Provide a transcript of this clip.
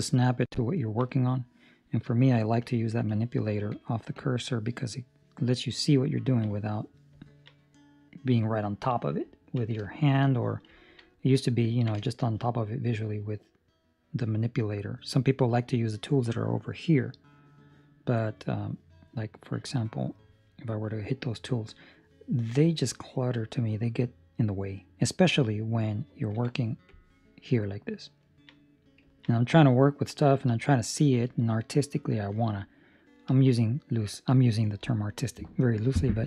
snap it to what you're working on. And for me, I like to use that manipulator off the cursor because it lets you see what you're doing without being right on top of it with your hand, or it used to be, you know, just on top of it visually with the manipulator. Some people like to use the tools that are over here, but like for example, if I were to hit those tools, they just clutter to me. They get in the way, especially when you're working here like this. And I'm trying to work with stuff and I'm trying to see it, and artistically I'm using the term artistic very loosely, but